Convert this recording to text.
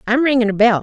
I'm ringing a bell.